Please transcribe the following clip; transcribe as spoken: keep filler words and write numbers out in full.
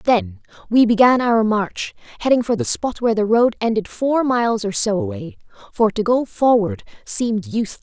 Then, we began our march, heading for the spot where the road ended four miles or so away, for to go forward seemed useless.